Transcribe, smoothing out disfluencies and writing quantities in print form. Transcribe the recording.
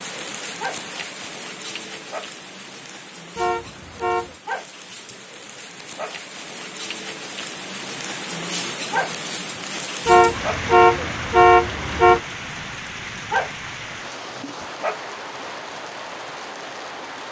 (no speech)